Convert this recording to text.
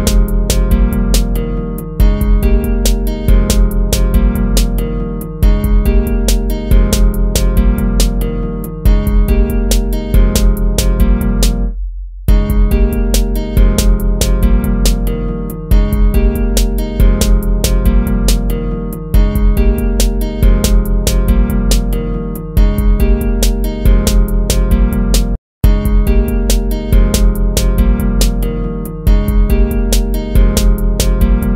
(no speech)